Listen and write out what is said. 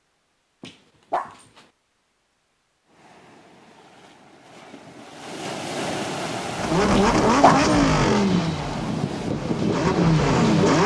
(no speech)